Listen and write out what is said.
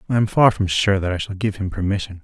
I am far from sure that I shall give him permission.